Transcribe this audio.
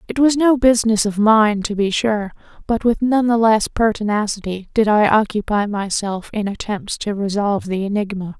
It was no business of mine, to be sure, but with none the less pertinacity did I occupy myself in attempts to resolve the enigma.